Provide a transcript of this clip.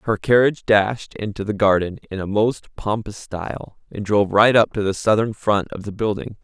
Her carriage dashed into the garden in a most pompous style, and drove right up to the southern front of the building.